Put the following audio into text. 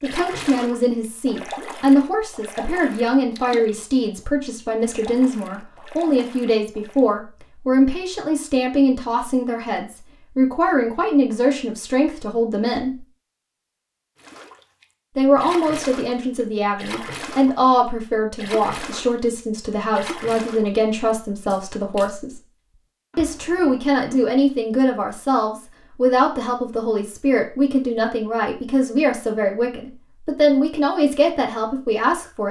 The coachman was in his seat, and the horses, a pair of young and fiery steeds purchased by Mr. Dinsmore only a few days before, were impatiently stamping and tossing their heads, requiring quite an exertion of strength to hold them in. They were almost at the entrance of the avenue, and all preferred to walk the short distance to the house rather than again trust themselves to the horses. It is true we cannot do anything good of ourselves. Without the help of the Holy Spirit, we can do nothing right, because we are so very wicked. But then we can always get that help if we ask for it.